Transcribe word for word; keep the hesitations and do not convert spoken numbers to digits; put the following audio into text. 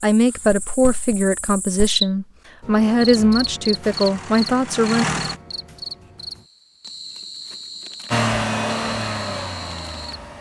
I make but a poor figure at composition. My head is much too fickle. My thoughts are right.